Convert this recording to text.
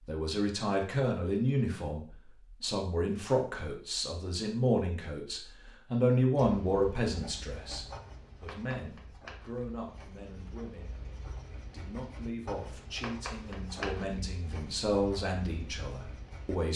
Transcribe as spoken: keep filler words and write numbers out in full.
There was a retired colonel in uniform. Some were in frock coats, others in morning coats, and only one wore a peasant's dress. But men, grown-up men and women, did not leave off cheating and tormenting themselves and each other. Always